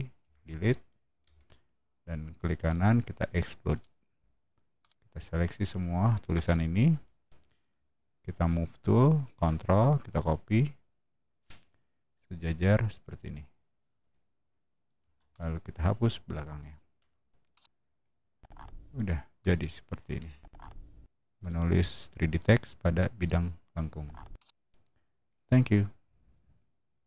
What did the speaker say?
delete, dan klik kanan kita explode. Kita seleksi semua tulisan ini, kita move tool, control, kita copy sejajar seperti ini, lalu kita hapus belakangnya. Udah jadi seperti ini, menulis 3D text pada bidang lengkung. Thank you.